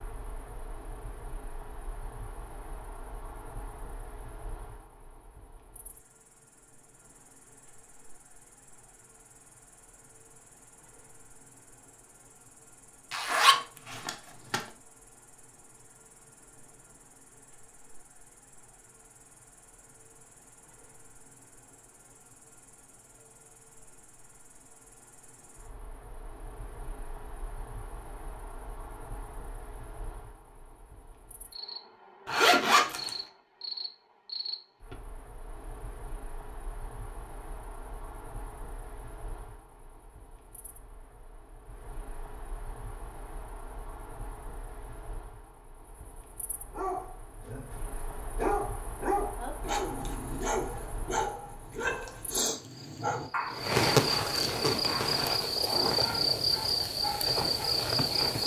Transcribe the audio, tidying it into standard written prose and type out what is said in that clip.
(no speech)